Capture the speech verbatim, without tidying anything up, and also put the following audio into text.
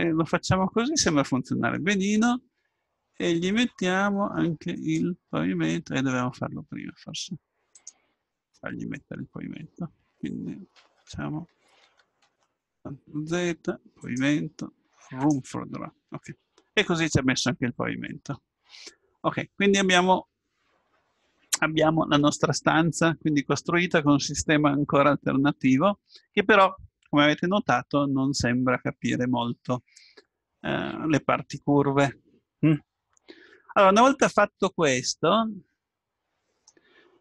E lo facciamo così, sembra funzionare benino. E gli mettiamo anche il pavimento. E dovevamo farlo prima, forse. Fargli mettere il pavimento. Quindi facciamo Z, pavimento, room for draw. Ok. E così ci ha messo anche il pavimento. Ok, quindi abbiamo, abbiamo la nostra stanza, quindi costruita con un sistema ancora alternativo, che però, come avete notato, non sembra capire molto eh, le parti curve. Mm. Allora, una volta fatto questo,